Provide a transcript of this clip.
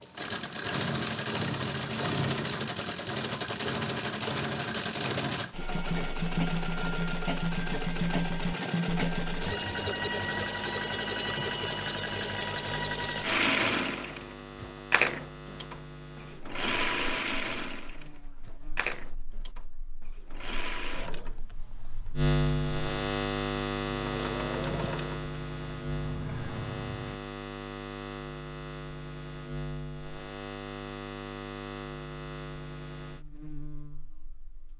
(no speech)